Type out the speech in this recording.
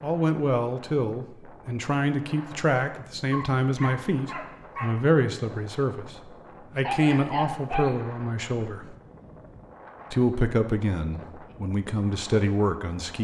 All went well till, in trying to keep the track at the same time as my feet on a very slippery surface, I came an awful pillow on my shoulder. 2 will pick up again when we come to steady work on ski.